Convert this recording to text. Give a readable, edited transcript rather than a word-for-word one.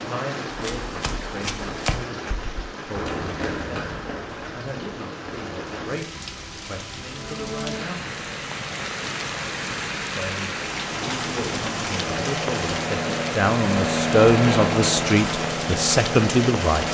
Great questioning for the right now. Down on the stones of the street, the second to the right.